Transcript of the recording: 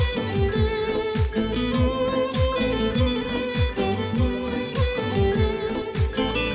(no speech)